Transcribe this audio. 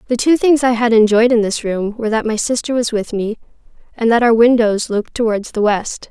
The two things I had enjoyed in this room were that my sister was with me, and that our windows looked towards the west.